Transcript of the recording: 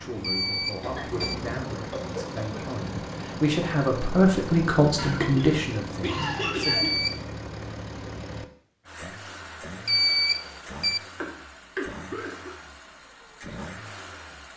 Movement or upward and downward at the same time. We should have a perfectly constant condition of things.